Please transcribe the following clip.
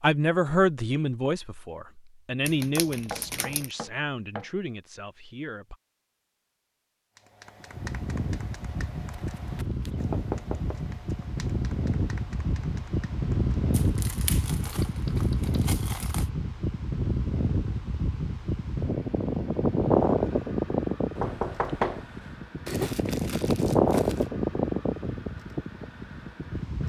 I've never heard the human voice before, and any new and strange sound intruding itself here.